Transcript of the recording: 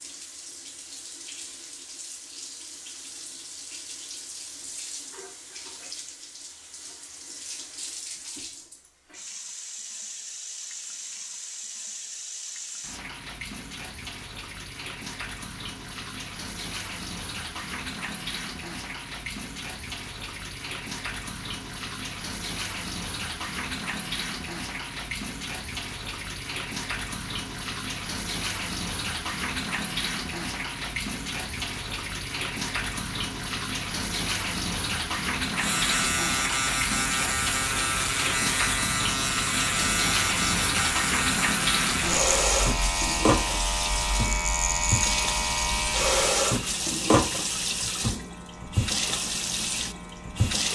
(no speech)